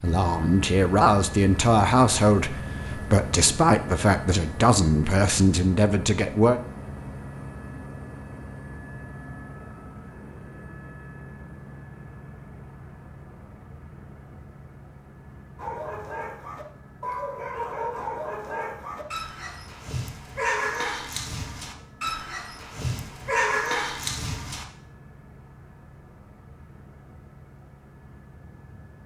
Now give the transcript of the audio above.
Alarmed, he aroused the entire household, but despite the fact that a dozen persons endeavoured to get work,